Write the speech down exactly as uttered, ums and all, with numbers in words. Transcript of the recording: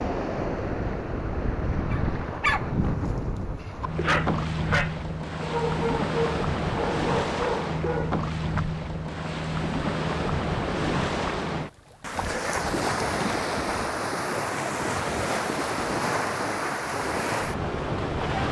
(no speech)